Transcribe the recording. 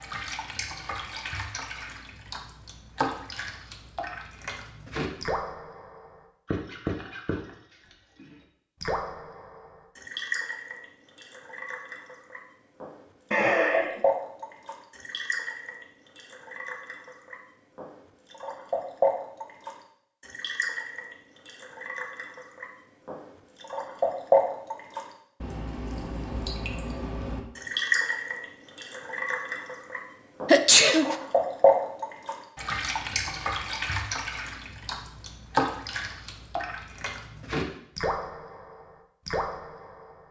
(no speech)